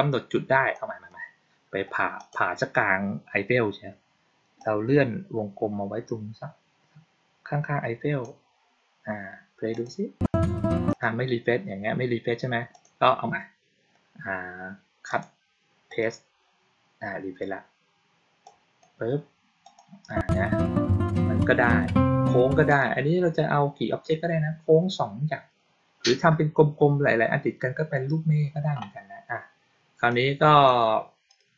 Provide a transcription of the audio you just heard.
กำหนดจุดได้เอาใหม่ไปผ่าจะกลางไอเฟลใช่ไหมเราเลื่อนวงกลมมาไว้ตรงสักข้างๆไอเฟลเพลย์ดูสิไม่รีเฟรชอย่างเงี้ยไม่รีเฟรชใช่ไหมก็เอาใหม่คัดเพสรีเฟรชละปึ๊บนะมันก็ได้โค้งก็ได้อันนี้เราจะเอากี่อ็อบเจกต์ก็ได้นะโค้ง2อย่างหรือทำเป็นกลมๆหลายๆอันติดกันก็เป็นรูปเมฆก็ได้เหมือนกันนะคราวนี้ก็